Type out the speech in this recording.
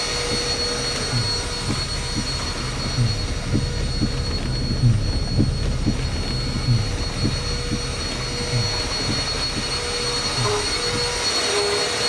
(no speech)